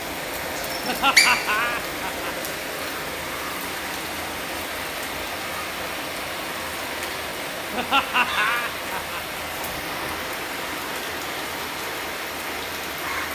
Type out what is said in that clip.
(no speech)